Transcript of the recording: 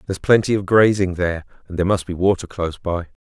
There's plenty of grazing there, and there must be water close by.